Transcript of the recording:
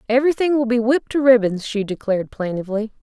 "Everything will be whipped to ribbons," she declared plaintively.